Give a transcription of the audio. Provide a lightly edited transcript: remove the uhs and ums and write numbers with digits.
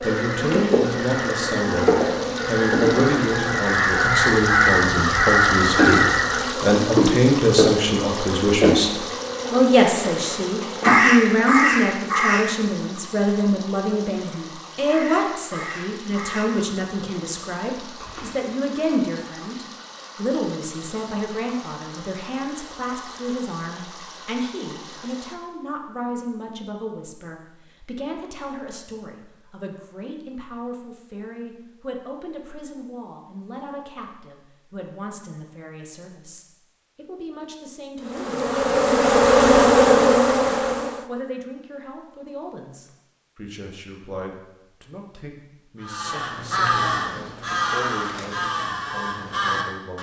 The return was not a sudden one, having already worked out an excellent plan with Pontius Pilate, and obtained the sanction of his wishes. "Well, yes," says she, hanging round his neck with childish indolence rather than with loving abandonment. "What," said he, in a tone which nothing can describe, "is that you again, dear friend?" Little Lucy sat by her grandfather, with her hands clasped through his arm, and he, in a tone not rising much above a whisper, began to tell her a story of a great and powerful fairy who had opened a prison wall and let out a captive who had once done the fairy a service. It will be much the same to you, whether they drink your health or the old un's." "Preacher," she replied, "do not take me such a simple man as to be always likely to be found in trouble